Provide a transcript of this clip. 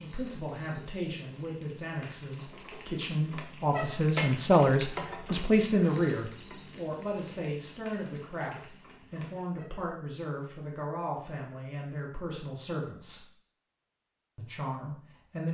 Principal habitation, with its annexes, kitchen, offices, and cellars, was placed in the rear, or let us say stern of the craft, and formed a part reserved for the Garral family and their personal servants. The charm and the